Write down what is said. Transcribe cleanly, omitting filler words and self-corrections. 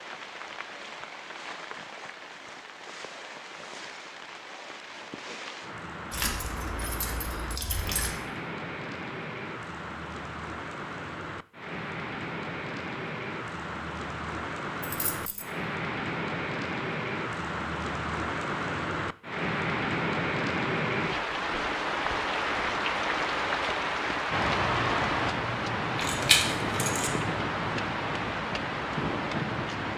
(no speech)